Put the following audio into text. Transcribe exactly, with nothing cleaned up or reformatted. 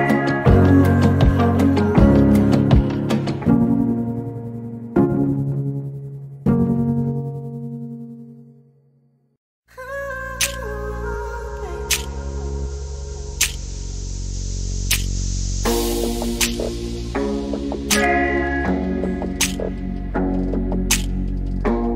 (no speech)